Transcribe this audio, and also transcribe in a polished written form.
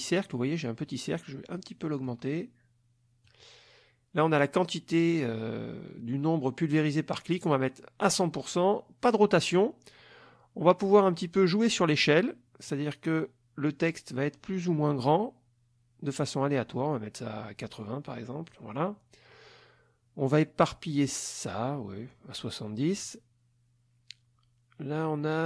cercle, vous voyez j'ai un petit cercle, je vais un petit peu l'augmenter. Là on a la quantité du nombre pulvérisé par clic, on va mettre à 100%, pas de rotation. On va pouvoir un petit peu jouer sur l'échelle, c'est-à-dire que le texte va être plus ou moins grand, de façon aléatoire, on va mettre ça à 80 par exemple, voilà. On va éparpiller ça, oui, à 70. Là on a